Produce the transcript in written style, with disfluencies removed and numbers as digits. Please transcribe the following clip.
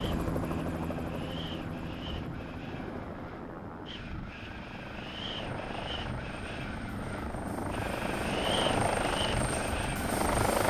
(no speech)